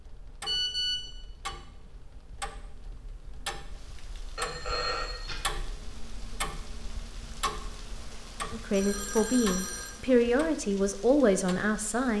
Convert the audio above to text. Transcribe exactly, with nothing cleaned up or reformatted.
Credited for being. Superiority was always on our side.